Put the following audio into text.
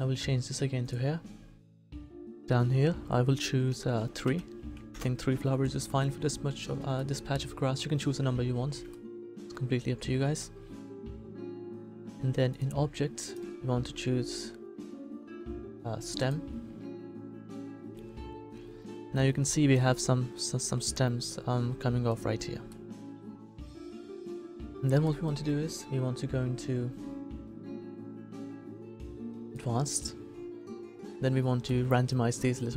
I will change this again to here. Down here I will choose 3. I think 3 flowers is fine for this much of this patch of grass. You can choose a number you want. It's completely up to you guys. And then in objects you want to choose stem. Now you can see we have some stems coming off right here. And then what we want to do is we want to go into advanced. Then we want to randomize these a little